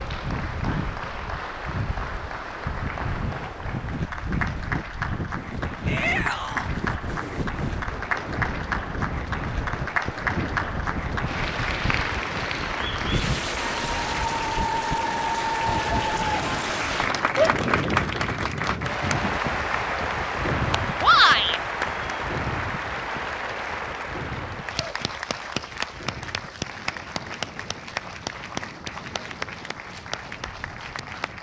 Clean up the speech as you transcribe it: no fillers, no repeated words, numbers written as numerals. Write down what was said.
Why?